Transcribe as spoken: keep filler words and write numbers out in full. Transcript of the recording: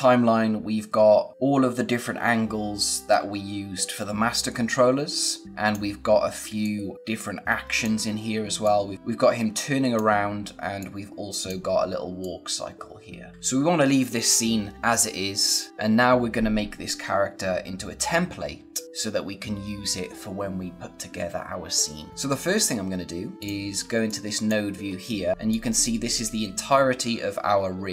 timeline, we've got all of the different angles that we used for the master controllers, and we've got a few different actions in here as well. We've, we've got him turning around, and we've also got a little walk cycle here. So we want to leave this scene as it is, and now we're going to make this character into a template so that we can use it for when we put together our scene. So the first thing I'm going to do is go into this node view here, and you can see this is the entirety of our rig.